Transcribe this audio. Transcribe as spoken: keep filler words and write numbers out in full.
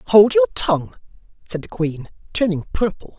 "Hold your tongue," said the Queen, turning purple.